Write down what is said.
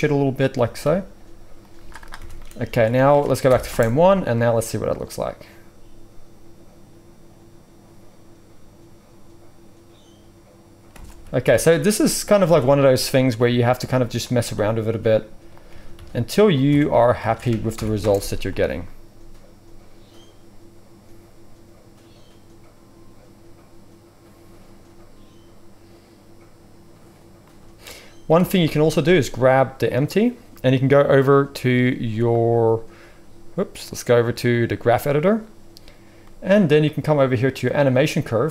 it a little bit like so. Okay, now let's go back to frame 1 and now let's see what it looks like. Okay, so this is kind of like one of those things where you have to kind of just mess around with it a bit until you are happy with the results that you're getting. One thing you can also do is grab the empty and you can go over to your, let's go over to the graph editor. And then you can come over here to your animation curve